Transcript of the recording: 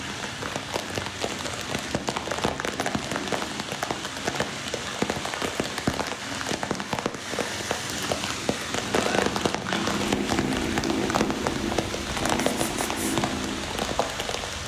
(no speech)